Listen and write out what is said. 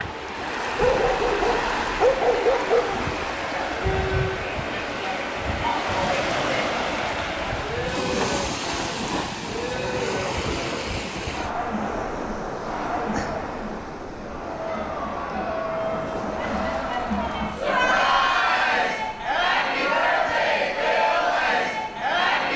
(no speech)